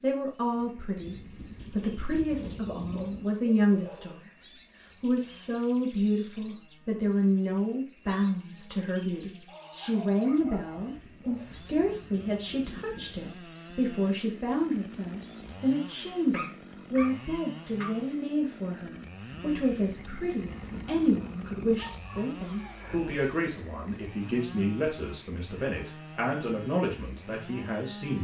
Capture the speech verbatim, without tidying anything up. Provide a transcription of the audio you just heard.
They were all pretty, but the prettiest of all was the youngest daughter, who was so beautiful that there were no bounds to her beauty. She rang the bell, and scarcely had she touched it before she found herself in a chamber where a bed stood ready made for her, which was as pretty as anyone could wish to sleep in. It will be a greater one if he gives me letters for Mister Bennet, and an acknowledgment that he has seen me.